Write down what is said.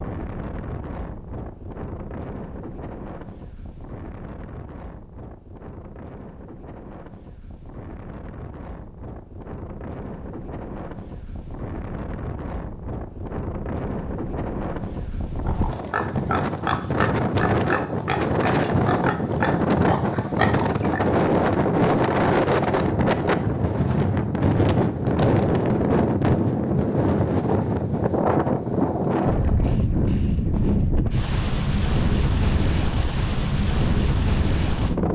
(no speech)